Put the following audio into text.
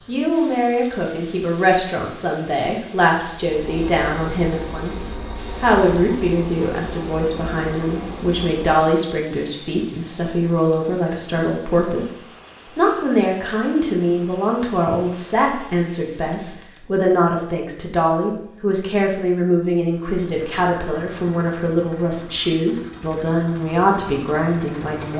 "You'll marry a cook and keep a restaurant some day," laughed Josie down on him at once. "How would root beer do?" asked a voice behind them, which made Dolly spring to his feet and Stuffy roll over like a startled porpoise. "Not when they are kind to me and belong to our old set," answered Bess, with a nod of thanks to Dolly, who was carefully removing an inquisitive caterpillar from one of her little russet shoes. "Well done, we ought to be grinding like